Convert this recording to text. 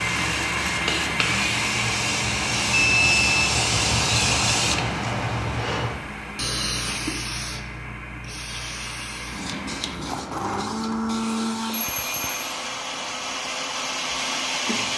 (no speech)